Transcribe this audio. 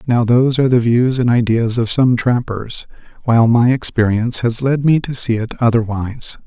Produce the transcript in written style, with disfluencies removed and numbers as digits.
Now those are the views and ideas of some trappers, while my experience has led me to see it otherwise.